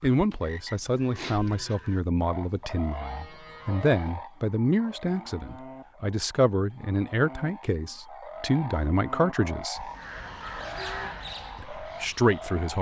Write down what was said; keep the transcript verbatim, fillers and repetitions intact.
In one place, I suddenly found myself near the model of a tin mine, and then, by the merest accident, I discovered in an airtight case two dynamite cartridges. Straight through his heart.